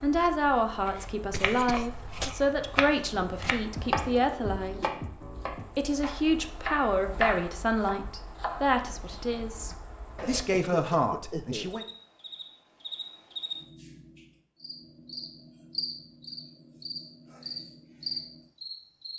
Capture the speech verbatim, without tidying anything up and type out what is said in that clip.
And as our hearts keep us alive, so that great lump of heat keeps the earth alive. It is a huge power of buried sunlight. That is what it is. This gave her heart, and she went...